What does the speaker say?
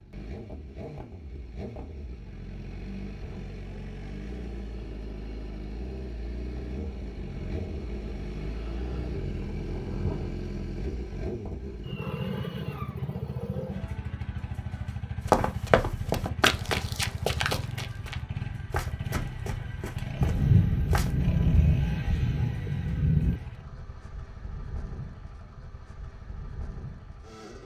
(no speech)